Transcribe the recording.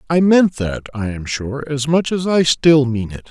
I meant that, I am sure, as much as I still mean it.